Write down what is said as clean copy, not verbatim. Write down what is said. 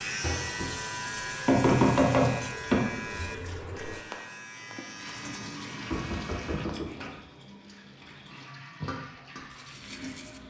(no speech)